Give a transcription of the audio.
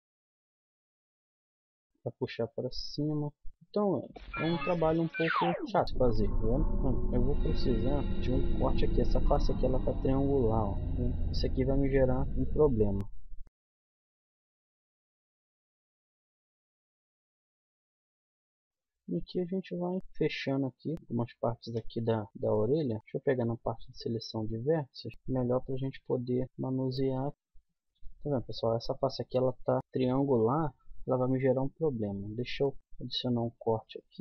para puxar para cima. Então é um trabalho um pouco chato de fazer. Eu vou precisar de um corte aqui. Essa face aqui ela tá triangular, ó. Isso aqui vai me gerar um problema. E aqui a gente vai fechando aqui algumas partes aqui da orelha. Deixa eu pegar na parte de seleção de vértices, melhor para a gente poder manusear. Tá vendo, pessoal? Essa face aqui ela tá triangular, ela vai me gerar um problema. Deixa eu adicionar um corte aqui.